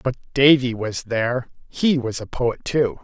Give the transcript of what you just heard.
But Davy was there. He was a poet too.